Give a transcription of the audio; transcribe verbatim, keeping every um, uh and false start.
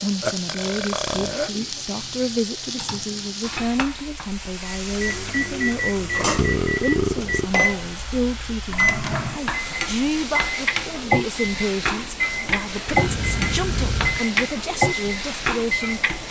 Once in a day this good priest, after a visit to the city, was returning to the temple by way of Chifa no Oji, when he saw some boys ill-treating a height Juba with obvious impatience, while the prince jumped up and with a gesture of desperation